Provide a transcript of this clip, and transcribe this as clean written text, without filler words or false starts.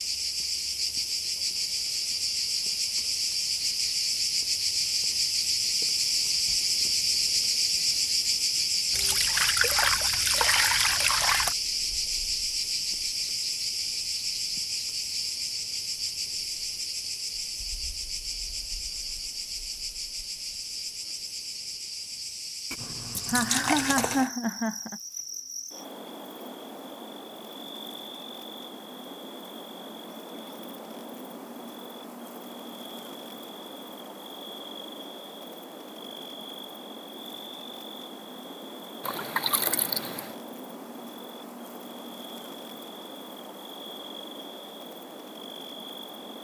(no speech)